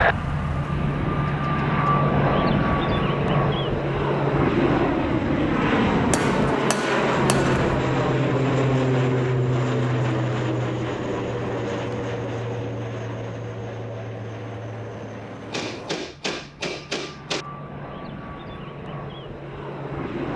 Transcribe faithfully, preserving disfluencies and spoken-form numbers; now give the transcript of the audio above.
(no speech)